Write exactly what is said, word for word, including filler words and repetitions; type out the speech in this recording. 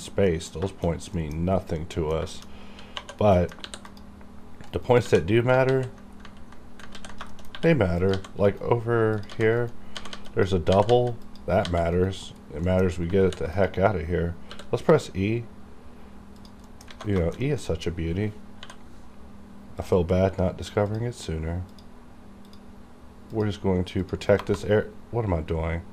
space. Those points mean nothing to us. But the points that do matter, they matter. Like over here, there's a double. That matters. It matters we get it the heck out of here. Let's press E. You know, E is such a beauty. I feel bad not discovering it sooner. We're just going to protect this area. What am I doing?